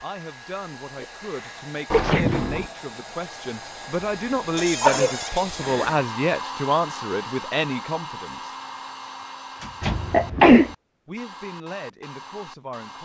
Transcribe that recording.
I have done what I could to make clear the nature of the question, but I do not believe that it is possible as yet to answer it with any confidence. We have been led in the course of our inquiry